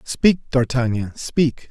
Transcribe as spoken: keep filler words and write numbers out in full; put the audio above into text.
Speak, D'Artagnan, speak.